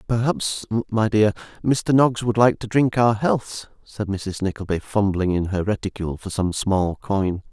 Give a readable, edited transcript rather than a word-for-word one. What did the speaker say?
"Perhaps, my dear, Mr. Noggs would like to drink our healths," said Mrs. Nickleby, fumbling in her reticule for some small coin.